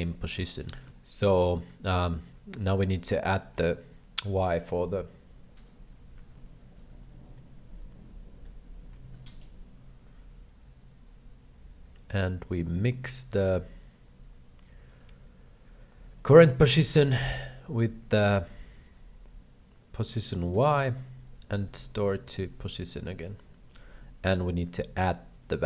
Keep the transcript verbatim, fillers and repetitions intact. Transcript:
position. So um, now we need to add the Y for the and we mix the current position with the position Y and store to position again, and we need to add